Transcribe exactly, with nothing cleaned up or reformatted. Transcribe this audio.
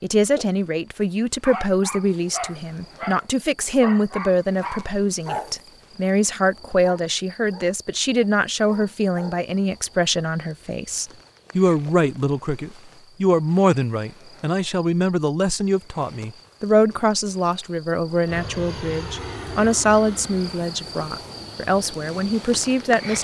It is at any rate for you to propose the release to him, not to fix him with the burthen of proposing it." Mary's heart quailed as she heard this, but she did not show her feeling by any expression on her face. "You are right, Little Cricket. You are more than right, and I shall remember the lesson you have taught me." The road crosses Lost River over a natural bridge, on a solid, smooth ledge of rock. For elsewhere, when he perceived that Miss